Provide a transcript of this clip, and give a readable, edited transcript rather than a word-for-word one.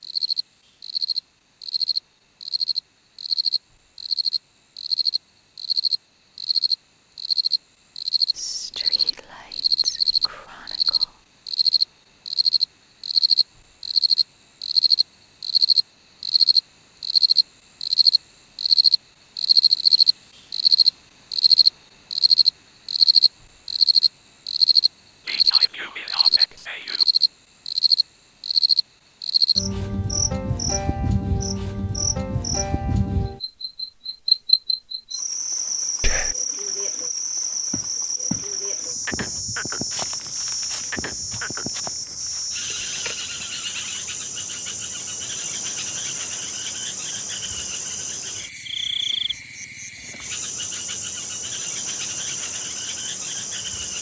Streetlight Chronicle.